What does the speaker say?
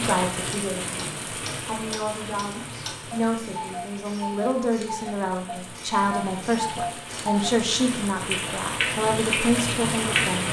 sighed the Two Little Pigs. Have you no other daughters? No, said he. There's only little dirty Cinderella, the child of my first wife. I am sure she cannot be glad. However, the prince told him to send